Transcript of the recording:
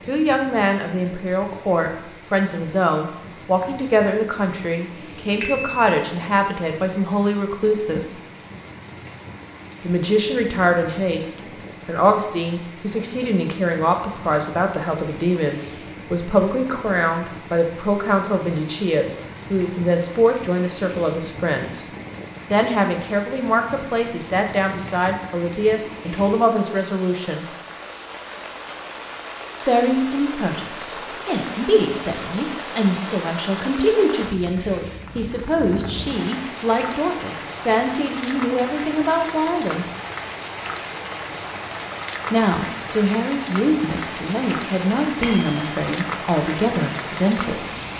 Two young men of the imperial court, friends of his own, walking together in the country, came to a cottage inhabited by some holy recluses. The magician retired in haste, and Augustine, who succeeded in carrying off the prize without the help of the demons, was publicly crowned by the proconsul Vindicius, who thenceforth joined the circle of his friends. Then, having carefully marked the place, he sat down beside Alypius and told him of his resolution. Very important. Yes, indeed, Stanley, and so I shall continue to be until he supposed she, like Dorcas, fancied he knew everything about Walden. Now, Sir Harry's rudeness to Lennox had not been, I'm afraid, altogether accidental.